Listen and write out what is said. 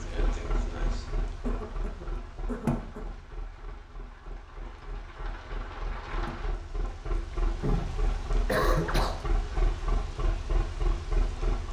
Fencing is nice.